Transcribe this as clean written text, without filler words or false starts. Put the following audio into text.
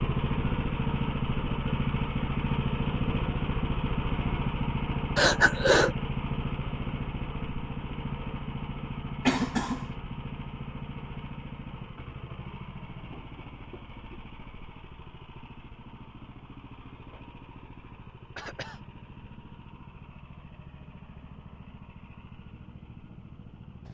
(no speech)